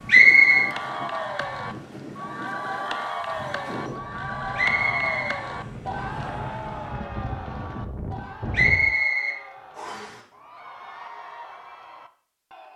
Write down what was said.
(no speech)